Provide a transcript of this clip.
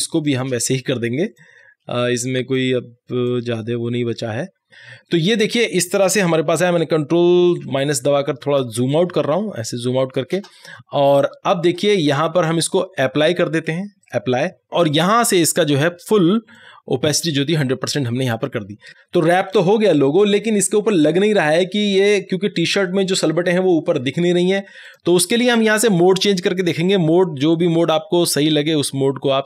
इसको भी हम वैसे ही कर देंगे, इसमें कोई अब ज़्यादा वो नहीं बचा है। तो ये देखिए इस तरह से हमारे पास है। मैंने कंट्रोल- दबाकर थोड़ा जूम आउट कर रहा हूँ, ऐसे जूम आउट करके। और अब देखिए यहाँ पर हम इसको अप्लाई कर देते हैं, अप्लाई, और यहाँ से इसका जो है फुल ओपेसिटी जो थी 100% हमने यहाँ पर कर दी। तो रैप तो हो गया लोगो, लेकिन इसके ऊपर लग नहीं रहा है कि ये, क्योंकि टी शर्ट में जो सलबटें हैं वो ऊपर दिख नहीं रही हैं। तो उसके लिए हम यहाँ से मोड चेंज करके देखेंगे। मोड, जो भी मोड आपको सही लगे उस मोड को आप